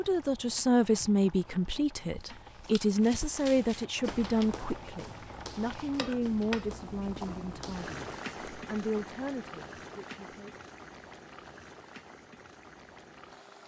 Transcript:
In order that a service may be completed, it is necessary that it should be done quickly, nothing being more disobliging than tardiness, and the alternatives which he places.